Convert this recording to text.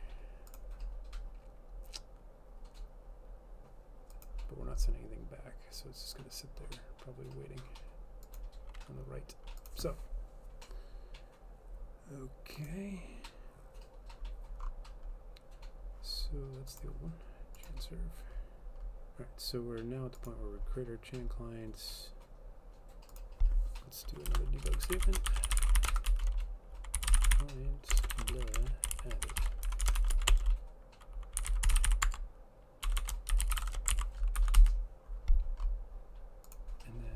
But we're not sending anything back, so it's just going to sit there, probably waiting on the right. So, okay. So that's the old one, ChanServe. All right, so we're now at the point where we create our Chan clients. Let's do another debug statement. Client blah added.